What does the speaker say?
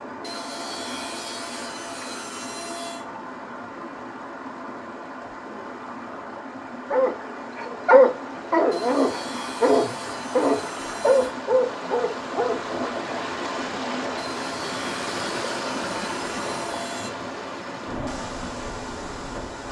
(no speech)